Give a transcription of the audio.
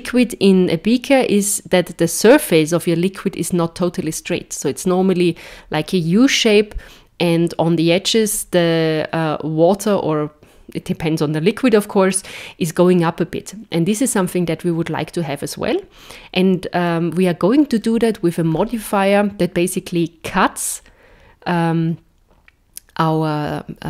liquid in a beaker is that the surface of your liquid is not totally straight. So it's normally like a U shape, and on the edges the water, or it depends on the liquid of course, is going up a bit. And this is something that we would like to have as well. And we are going to do that with a modifier that basically cuts our